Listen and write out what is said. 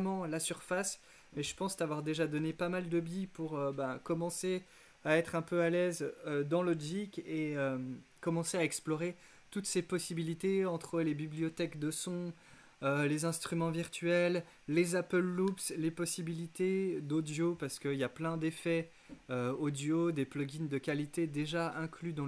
la surface, mais je pense t'avoir déjà donné pas mal de billes pour commencer à être un peu à l'aise dans Logic et commencer à explorer toutes ces possibilités entre les bibliothèques de son, les instruments virtuels, les Apple Loops, les possibilités d'audio, parce qu'il y a plein d'effets audio, des plugins de qualité déjà inclus dans